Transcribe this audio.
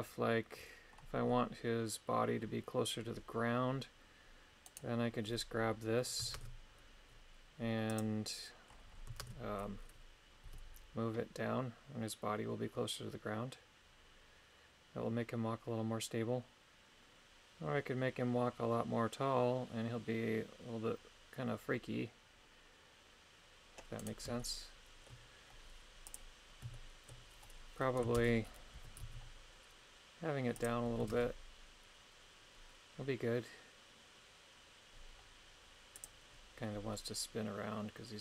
like if I want his body to be closer to the ground, then I could just grab this and move it down, and his body will be closer to the ground. That will make him walk a little more stable. Or I could make him walk a lot more tall, and he'll be a little bit kind of freaky. If that makes sense. Probably having it down a little bit will be good. Kind of wants to spin around because he's